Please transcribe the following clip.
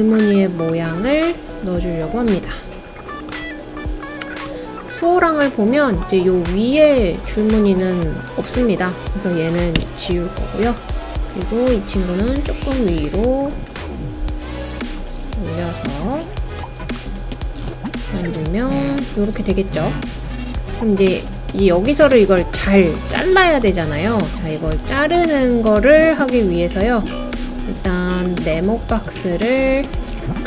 줄무늬의 모양을 넣어주려고 합니다. 수호랑을 보면 이제 요 위에 줄무늬는 없습니다. 그래서 얘는 지울 거고요. 그리고 이 친구는 조금 위로 올려서 만들면 이렇게 되겠죠. 그럼 이제 여기서를 이걸 잘 잘라야 되잖아요. 자, 이걸 자르는 거를 하기 위해서요. 일단 네모 박스를